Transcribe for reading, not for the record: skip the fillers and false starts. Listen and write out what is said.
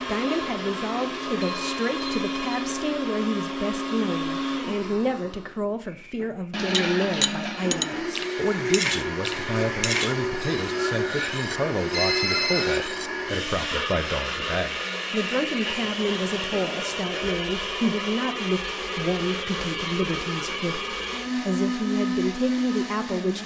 Diamond had resolved to go straight to the cab stand where he was best known, and never to crawl for fear of getting annoyed by idlers. But what did do was to buy up enough early potatoes to send 15 carload lots into Cobalt at a profit of $5 a bag. The drunken cabman was a tall, stout man who did not look one to take liberties with, as if he had been taking the apple which